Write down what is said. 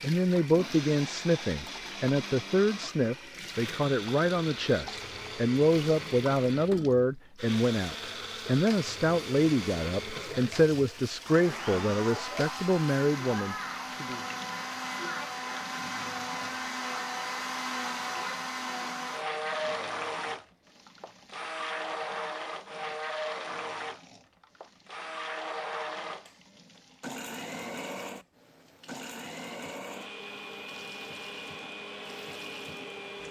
and then they both began sniffing, and at the third sniff, they caught it right on the chest, and rose up without another word and went out. And then a stout lady got up and said it was disgraceful that a respectable married woman should be...